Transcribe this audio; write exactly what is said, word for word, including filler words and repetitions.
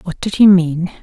What did you mean?